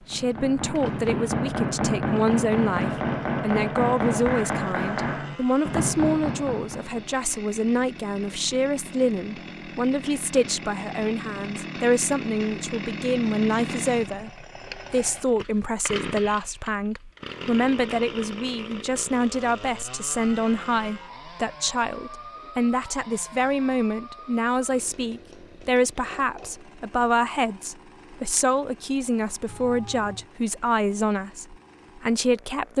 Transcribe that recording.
She had been taught that it was wicked to take one's own life, and that God was always kind. In one of the smaller drawers of her dresser was a nightgown of sheerest linen, wonderfully stitched by her own hands. There is something which will begin when life is over. This thought impresses the last pang. Remember that it was we who just now did our best to send on high that child, and that at this very moment, now as I speak, there is perhaps, above our heads, a soul accusing us before a judge whose eye is on us. And she had kept the